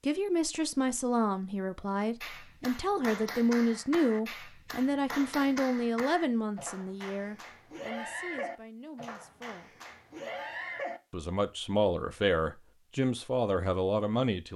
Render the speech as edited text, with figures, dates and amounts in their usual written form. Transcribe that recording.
"Give your mistress my salam," he replied, "and tell her that the moon is new, and that I can find only 11 months in the year, and the sea is by no means full." It was a much smaller affair. Jim's father had a lot of money to